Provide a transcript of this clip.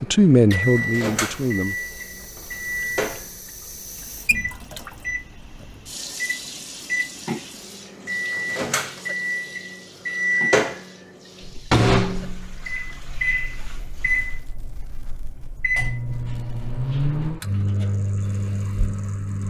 The two men held me in between them.